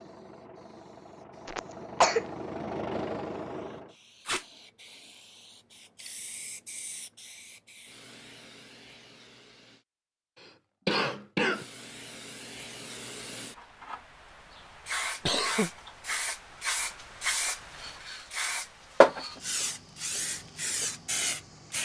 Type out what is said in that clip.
(no speech)